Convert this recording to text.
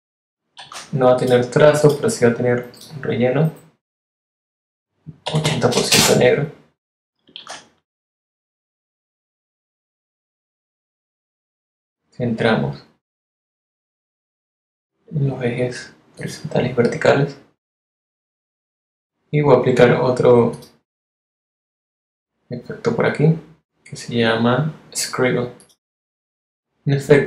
No va a tener trazo, pero sí va a tener un relleno. 80% negro. Centramos en los ejes horizontales y verticales. Y voy a aplicar otro efecto por aquí que se llama Scribble. Un efecto